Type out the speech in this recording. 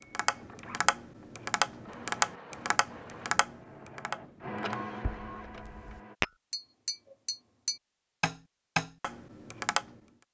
(no speech)